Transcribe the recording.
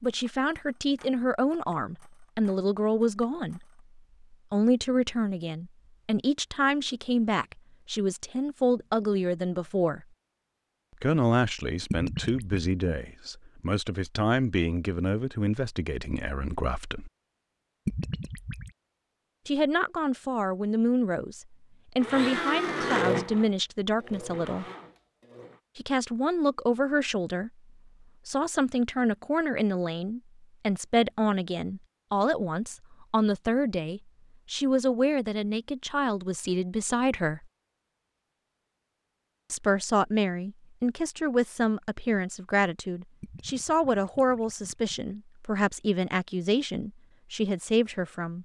but she found her teeth in her own arm, and the little girl was gone, only to return again, and each time she came back, she was tenfold uglier than before. Colonel Ashley spent 2 busy days, most of his time being given over to investigating Erin Grafton. She had not gone far when the moon rose, and from behind the clouds diminished the darkness a little. She cast one look over her shoulder, saw something turn a corner in the lane, and sped on again. All at once, on the 3rd day, she was aware that a naked child was seated beside her. Hesper sought Mary, and kissed her with some appearance of gratitude. She saw what a horrible suspicion, perhaps even accusation, she had saved her from.